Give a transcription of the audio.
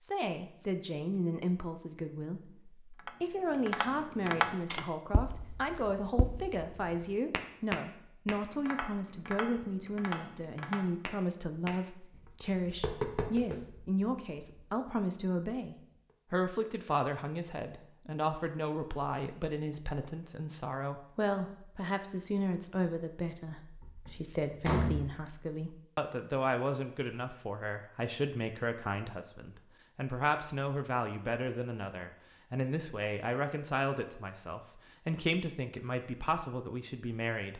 "Say," said Jane in an impulse of goodwill, "if you're only half married to Mr. Holcroft, I'd go with a whole figure if I was you." "No, not till you promise to go with me to a minister and hear me promise to love, cherish. Yes, in your case, I'll promise to obey." Her afflicted father hung his head and offered no reply but in his penitence and sorrow. "Well, perhaps the sooner it's over the better," she said faintly and huskily. But that though I wasn't good enough for her, I should make her a kind husband, and perhaps know her value better than another, and in this way I reconciled it to myself, and came to think it might be possible that we should be married.